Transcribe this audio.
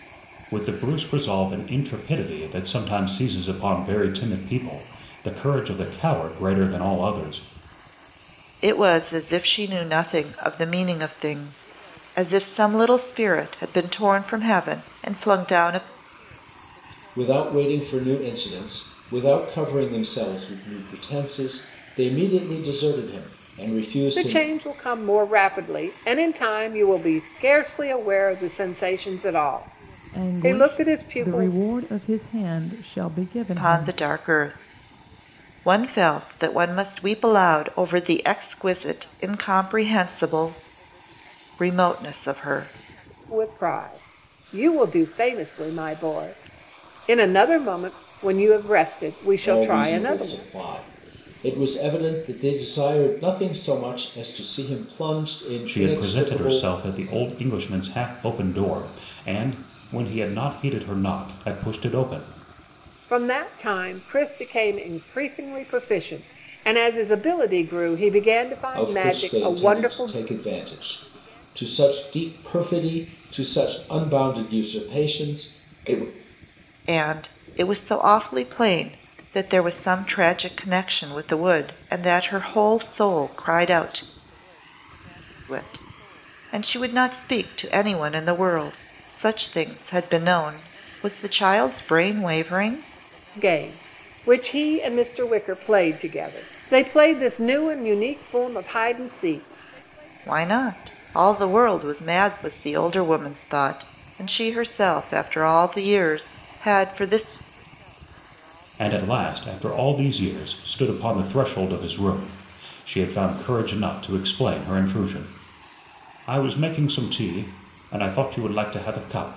With the brusque resolve and intrepidity that sometimes seizes upon very timid people, the courage of the coward greater than all others. It was as if she knew nothing of the meaning of things, as if some little spirit had been torn from heaven and flung down. Without waiting for new incidents, without covering themselves with new pretenses, they immediately deserted him and refused him. The change will come more rapidly, and in time you will be scarcely aware of the sensations at all. And he looked at his pupils. The reward of his hand shall be given upon the dark earth. One felt that one must weep aloud over the exquisite, incomprehensible remoteness of her. With pride, you will do famously, my boy. In another moment, when you have rested, we shall try another one. It was evident that they desired nothing so much as to see him plunged in. She had presented herself at the old Englishman's half-open door, and, when he had not heeded her knock, had pushed it open. From that time, Chris became increasingly proficient, and as his ability grew, he began to find magic a wonderful to take advantage. To such deep perfidy, to such unbounded usurpations, and it was so awfully plain that there was some tragic connection with the wood, and that her whole soul cried out to it, and she would not speak to anyone in the world. Such things had been known. Was the child's brain wavering? Game, which he and Mr. Wicker played together. They played this new and unique form of hide-and-seek. Why not? All the world was mad, was the older woman's thought, and she herself, after all the years, had for this. And at last, after all these years, stood upon the threshold of his room. She had found courage enough to explain her intrusion. I was making some tea, and I thought you would like to have a cup.